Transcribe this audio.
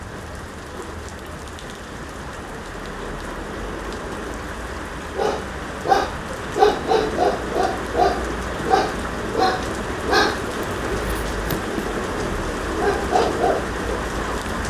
(no speech)